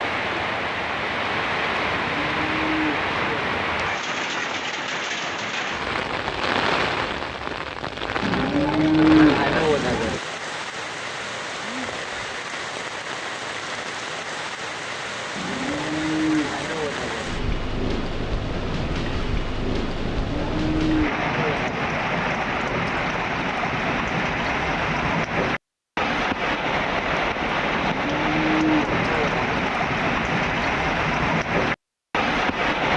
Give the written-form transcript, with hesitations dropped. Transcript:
(no speech)